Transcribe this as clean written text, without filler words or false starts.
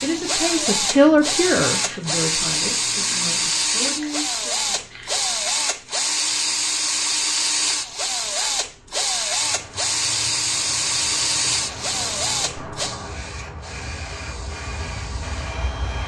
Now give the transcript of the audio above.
It is a case of kill or cure from Billy Condit.